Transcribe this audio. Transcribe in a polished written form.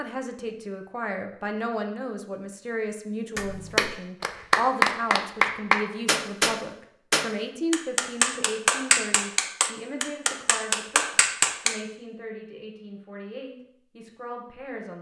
hesitate to acquire, by no one knows what mysterious mutual instruction, all the talents which can be of use to the public. From 1815 to 1830, he imitated the cards of From 1830 to 1848, he scrawled pairs on